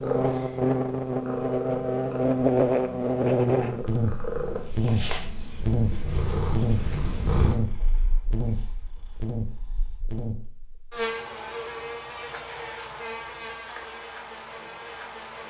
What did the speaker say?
(no speech)